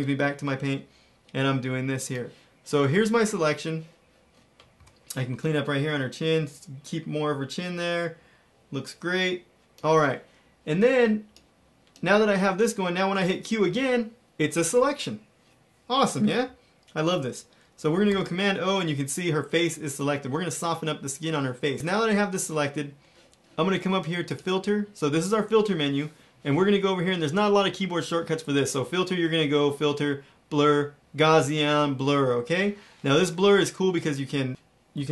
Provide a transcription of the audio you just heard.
me back to my paint, and I'm doing this here. So here's my selection. I can clean up right here on her chin, keep more of her chin there. Looks great. Alright, and then now that I have this going, now when I hit Q again, it's a selection. Awesome, yeah? I love this. So we're going to go Command O, and you can see her face is selected. We're going to soften up the skin on her face. Now that I have this selected, I'm going to come up here to Filter. So this is our Filter menu, and we're going to go over here, and there's not a lot of keyboard shortcuts for this. So Filter, you're going to go Filter, Blur, Gaussian, Blur, okay? Now this blur is cool because you can